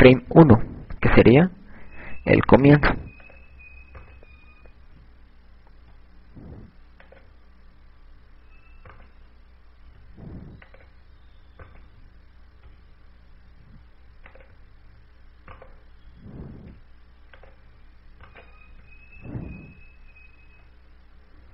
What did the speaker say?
frame 1, que sería el comienzo.